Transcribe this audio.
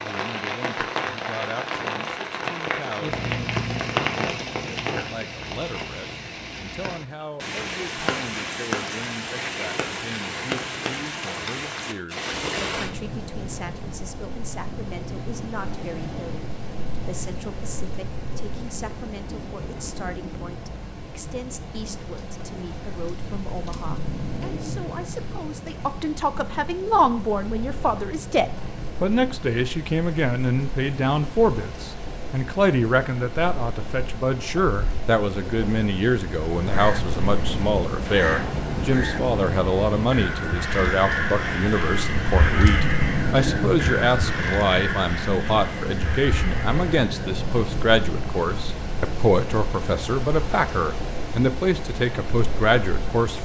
Well, number one picture he got out showing 16 cows being fed like letterpress and telling how every pound of soy grain extract contains DHT converted steers. The country between San Francisco and Sacramento is not very hilly. The Central Pacific, taking Sacramento for its starting point, extends eastward to meet the road from Omaha. And so I suppose they often talk of having Longbourn when your father is dead. But next day she came again and paid down 4 bits. And Clytie reckoned that ought to fetch Bud sure. That was a good many years ago when the house was a much smaller affair. Jim's father had a lot of money till he started out to buck the universe in corn and wheat. I suppose you're asking why, if I'm so hot for education, I'm against this postgraduate course. A poet or professor, but a packer. And the place to take a postgraduate course